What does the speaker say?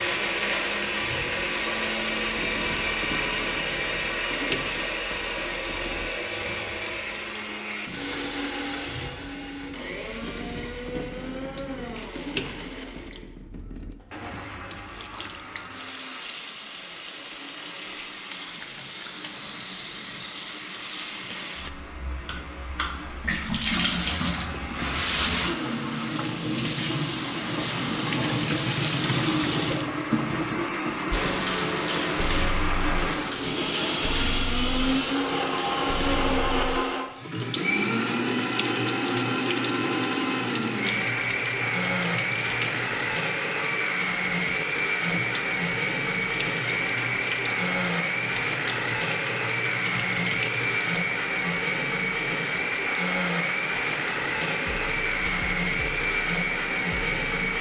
(no speech)